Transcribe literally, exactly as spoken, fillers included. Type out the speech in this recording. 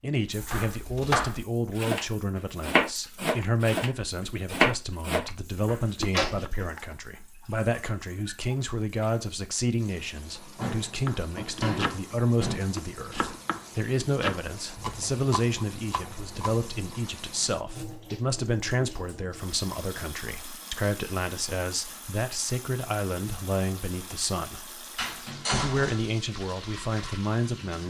In Egypt, we have the oldest of the old world children of Atlantis. In her magnificence, we have a testimony to the development attained by the parent country. By that country, whose kings were the gods of succeeding nations, and whose kingdom extended to the uttermost ends of the earth. There is no evidence that the civilization of Egypt was developed in Egypt itself. It must have been transported there from some other country. Described Atlantis as that sacred island lying beneath the sun. Everywhere in the ancient world we find the minds of men